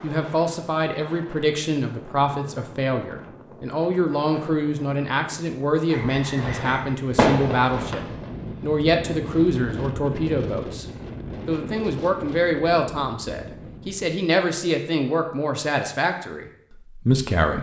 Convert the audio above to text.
You have falsified every prediction of the prophets of failure. In all your long cruise, not an accident worthy of mention has happened to a single battleship, nor yet to the cruisers or torpedo boats. Though the thing was working very well, Tom said. He said he never see a thing work more satisfactory. Miss Karen,